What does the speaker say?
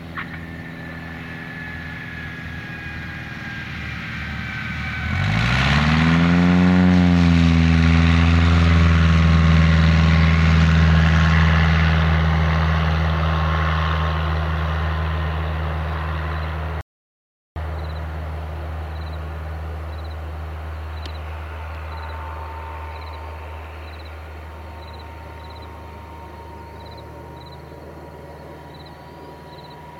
(no speech)